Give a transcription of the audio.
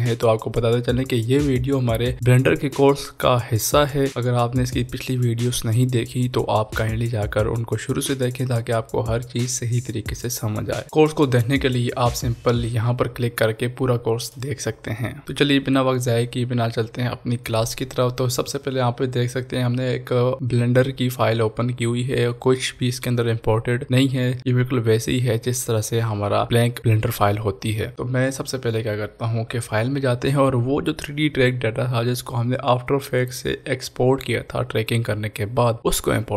है तो आपको बताते चलें कि ये वीडियो हमारे ब्लेंडर के कोर्स का हिस्सा है। अगर आपने इसकी पिछली वीडियोस नहीं देखी तो आप काइंडली जाकर उनको शुरू से देखें ताकि आपको हर चीज सही तरीके से समझ आए। कोर्स को देखने के लिए आप सिंपल यहाँ पर क्लिक करके पूरा कोर्स देख सकते हैं। तो चलिए बिना वक्त ज़ाया किए बिना चलते हैं अपनी क्लास की तरफ। तो सबसे पहले यहाँ पे देख सकते हैं हमने एक ब्लेंडर की फाइल ओपन की हुई है, कुछ भी इसके अंदर इम्पोर्टेड नहीं है, ये बिल्कुल वैसे ही है जिस तरह से हमारा ब्लैंक ब्लेंडर फाइल होती है। तो मैं सबसे पहले क्या करता हूँ कि फाइल में जाते हैं और वो जो 3D ट्रैक डाटा था जिसको हमने आफ्टर इफेक्ट्स से एक्सपोर्ट किया था ट्रैकिंग करने के बाद, उसको